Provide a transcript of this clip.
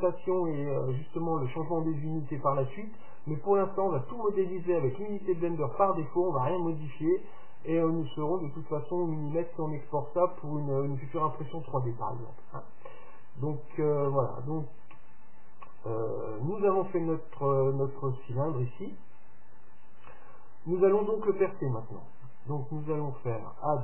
et justement le changement des unités par la suite, mais pour l'instant on va tout modéliser avec l'unité Blender par défaut, on va rien modifier, et nous serons de toute façon au millimètre si on exporte ça pour une future impression 3D par exemple. Hein. Donc voilà, donc nous avons fait notre cylindre ici. Nous allons donc le percer maintenant. Donc nous allons faire